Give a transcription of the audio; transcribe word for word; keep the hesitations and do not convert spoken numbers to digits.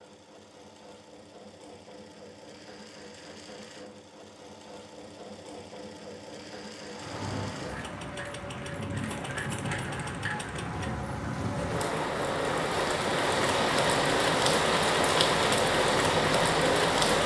(no speech)